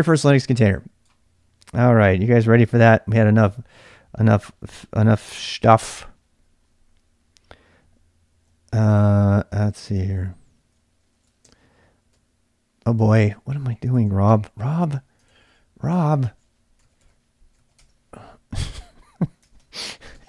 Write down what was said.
first Linux container. All right, you guys ready for that? We had enough stuff. Let's see here. Oh boy, what am I doing, Rob? Rob.